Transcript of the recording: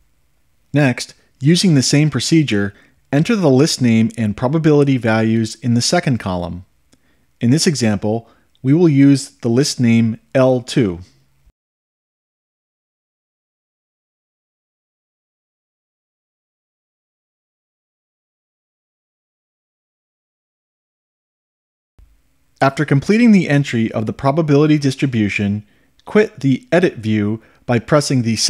Next, using the same procedure, enter the list name and probability values in the second column. In this example, we will use the list name L2. After completing the entry of the probability distribution, quit the Edit view by pressing the